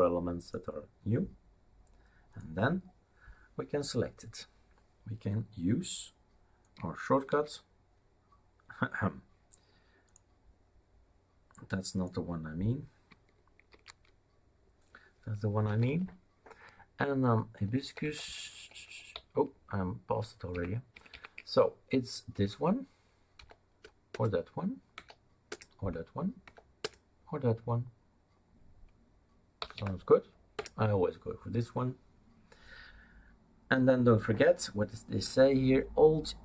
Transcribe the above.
elements that are new, and then we can select it. We can use our shortcut. That's not the one I mean. That's the one I mean. And hibiscus. Oh, I'm past it already. So it's this one, or that one, or that one, or that one. Sounds good. I always go for this one. And then don't forget, what they say here, Alt